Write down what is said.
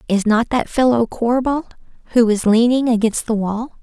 is not that fellow Corbould, who is leaning against the wall?